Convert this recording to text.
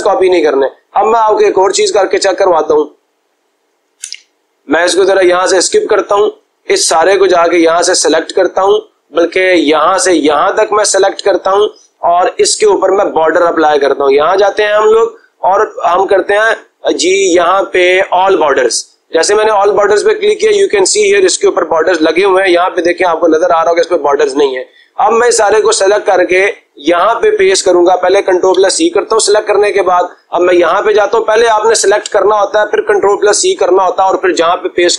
Copy नहीं करने। अब मैं आपको एक और चीज करके चेक करवाता हूं। मैं इसको जरा यहां से स्किप करता हूं, इस सारे को जाके यहां से सेलेक्ट करता हूं, बल्कि यहां से यहां तक मैं सेलेक्ट करता हूं और इसके ऊपर मैं बॉर्डर अप्लाई करता हूं। यहां जाते हैं हम लोग और हम करते हैं जी यहां पे ऑल बॉर्डर्स। जैसे मैंने ऑल बॉर्डर्स पे क्लिक किया, यू कैन सी हियर इसके ऊपर बॉर्डर्स लगे हुए हैं। यहाँ पे देखें आपको नजर आ रहा होगा इस पे बॉर्डर्स नहीं है। अब मैं सारे को सेलेक्ट करके यहाँ पे पेस्ट करूंगा। पहले Ctrl+C करता हूँ सिलेक्ट करने के बाद। अब मैं यहाँ पे जाता हूँ, पहले आपने सेलेक्ट करना होता है, फिर Ctrl+C करना होता है और फिर जहाँ पे पेस्ट